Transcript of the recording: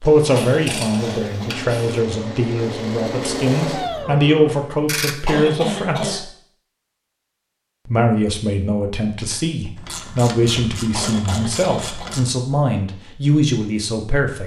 Poets are very fond of wearing the trousers of deers and rabbit skins and the overcoats of peers of France. Marius made no attempt to see, not wishing to be seen himself. Presence of mind, usually so perfect.